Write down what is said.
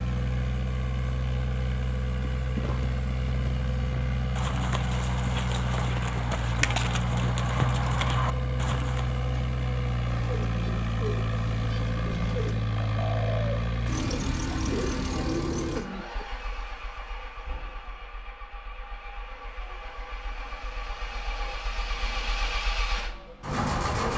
(no speech)